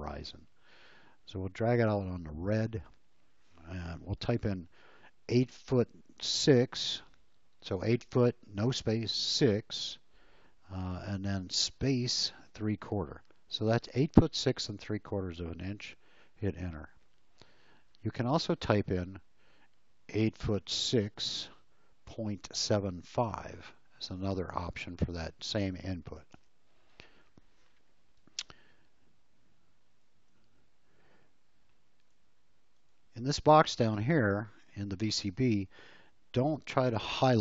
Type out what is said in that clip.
horizon. So we'll drag it out on the red, and we'll type in 8'6", so 8 foot, no space, 6, and then space 3/4. So that's 8'6" and 3/4 of an inch. Hit enter. You can also type in 8'6.75 as another option for that same input. In this box down here in the VCB, don't try to highlight